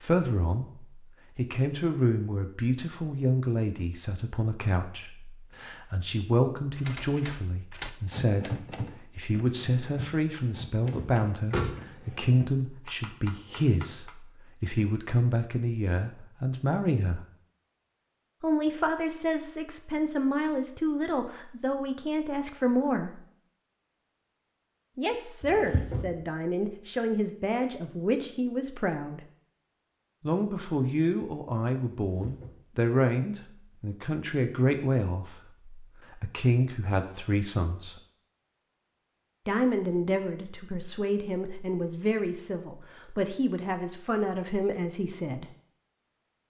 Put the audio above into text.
Further on, he came to a room where a beautiful young lady sat upon a couch, and she welcomed him joyfully and said, if he would set her free from the spell that bound her, the kingdom should be his if he would come back in a year and marry her. Only father says 6 pence a mile is too little, though we can't ask for more. Yes, sir, said Diamond, showing his badge of which he was proud. Long before you or I were born, there reigned, in a country a great way off, a king who had 3 sons. Diamond endeavoured to persuade him and was very civil, but he would have his fun out of him as he said,